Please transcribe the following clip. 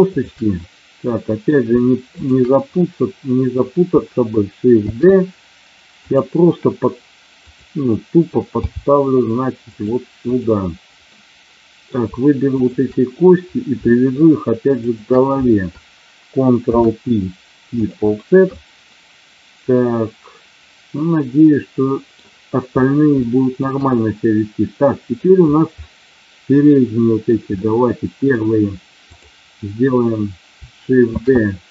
полосочки. Так, опять же не запутаться бы, Shift-D. Я просто тупо подставлю, значит, вот сюда. Так, выберу вот эти кости и приведу их опять же к голове. Ctrl-P, Offset. Так, надеюсь, что остальные будут нормально себя вести. Так, теперь у нас передние вот эти, давайте первые сделаем Shift-D,